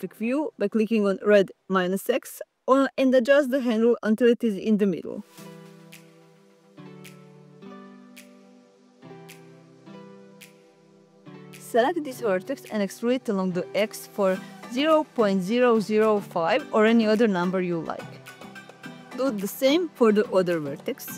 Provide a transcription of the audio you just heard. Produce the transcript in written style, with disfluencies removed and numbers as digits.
isometric view by clicking on red -x and adjust the handle until it is in the middle. Select this vertex and extrude it along the X for 0.005 or any other number you like. Do the same for the other vertex.